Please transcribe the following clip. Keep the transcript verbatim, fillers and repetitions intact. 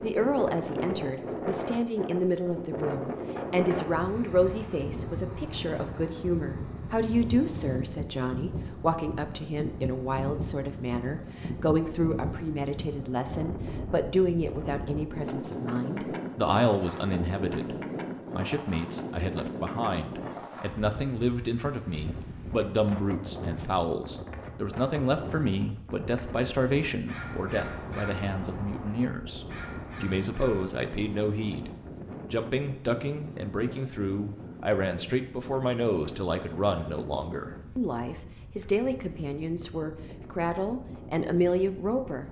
The Earl, as he entered, was standing in the middle of the room, and his round, rosy face was a picture of good humor. "How do you do, sir?" said Johnny, walking up to him in a wild sort of manner, going through a premeditated lesson, but doing it without any presence of mind. The isle was uninhabited. My shipmates I had left behind. Had nothing lived in front of me but dumb brutes and fowls. There was nothing left for me but death by starvation or death by the hands of the mutineers. You may suppose I paid no heed. Jumping, ducking, and breaking through, I ran straight before my nose till I could run no longer. In life, his daily companions were Cradle and Amelia Roper.